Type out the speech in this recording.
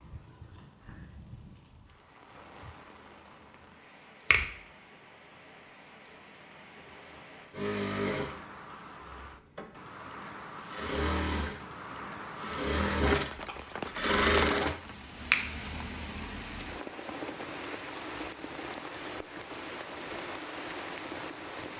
(no speech)